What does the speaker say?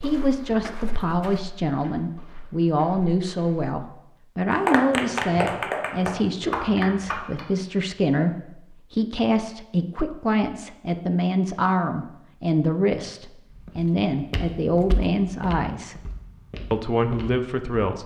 He was just the polished gentleman we all knew so well. But I noticed that as he shook hands with Mr. Skinner, he cast a quick glance at the man's arm and the wrist, and then at the old man's eyes. To one who lived for thrills,